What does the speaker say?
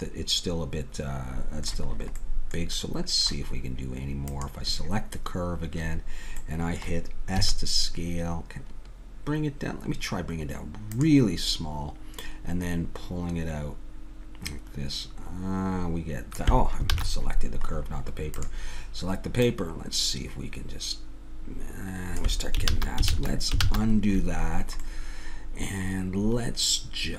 it's still a bit big. So let's see if we can do any more. If I select the curve again and I hit S to scale, can bring it down. Let me try bringing it down really small and then pulling it out like this. We get, oh, I selected the curve, not the paper. Select the paper. Let's see if we can just, we start getting that. So let's undo that and let's just